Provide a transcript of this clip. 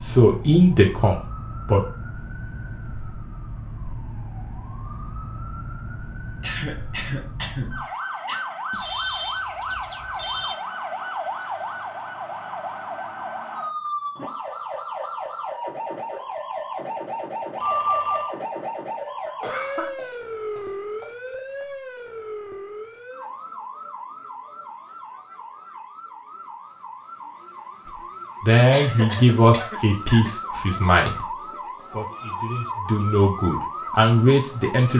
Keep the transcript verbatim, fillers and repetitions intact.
So in the compot. Then he gave us a piece of his mind, but it didn't do no good, and raised the empty